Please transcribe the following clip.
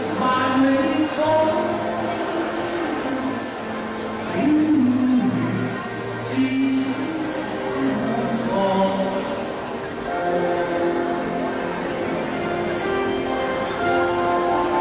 (no speech)